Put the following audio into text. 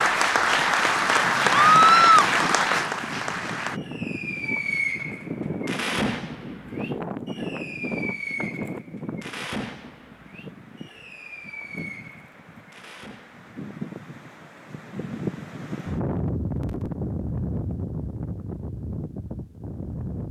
(no speech)